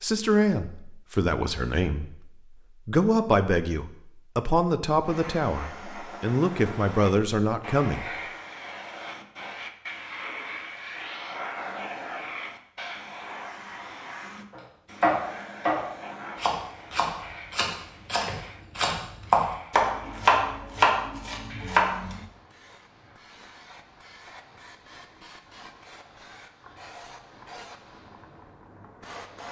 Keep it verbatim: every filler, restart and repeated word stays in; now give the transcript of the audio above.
Sister Anne, for that was her name, go up, I beg you, upon the top of the tower, and look if my brothers are not coming.